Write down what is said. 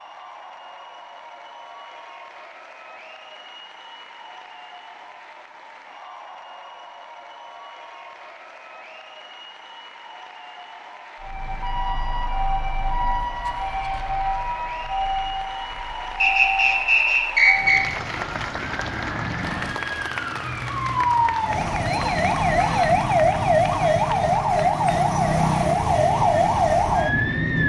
(no speech)